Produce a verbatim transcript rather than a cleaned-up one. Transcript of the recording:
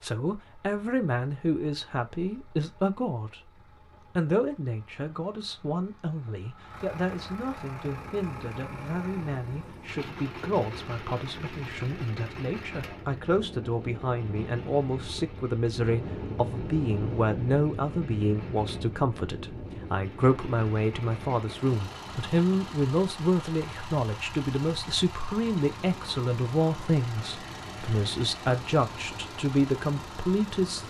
So every man who is happy is a god. And though in nature God is one only, yet there is nothing to hinder that very many should be gods by participation in that nature. I closed the door behind me and almost sick with the misery of being where no other being was to comfort it. I groped my way to my father's room, but him we most worthily acknowledge to be the most supremely excellent of all things. Happiness is adjudged to be the completest